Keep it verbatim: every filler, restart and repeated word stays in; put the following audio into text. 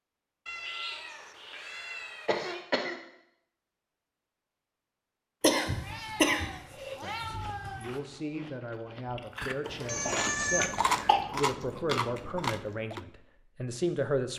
You will see that I will have a fair chance of success. I would have preferred a more permanent arrangement, and it seemed to her that